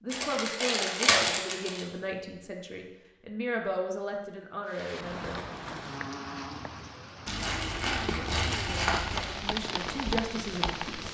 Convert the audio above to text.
This club was still in existence at the beginning of the 19th century, and Mirabeau was elected an honorary member. Commissioner, 2 justices of the peace.